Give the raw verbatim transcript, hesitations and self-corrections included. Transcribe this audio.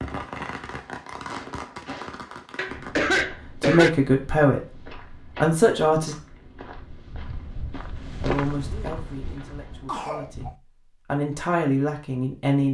to make a good poet. And such artists are almost every intellectual quality and entirely lacking in any